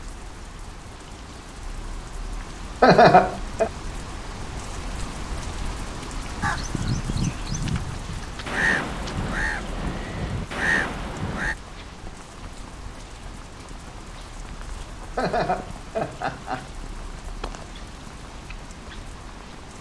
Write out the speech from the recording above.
(no speech)